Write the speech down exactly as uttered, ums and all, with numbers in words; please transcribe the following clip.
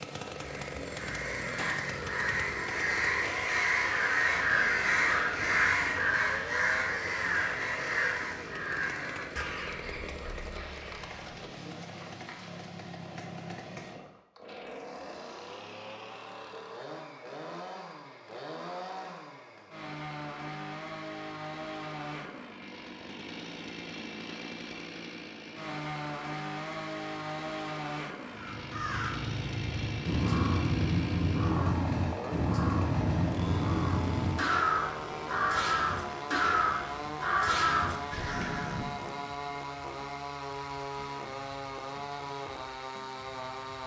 (no speech)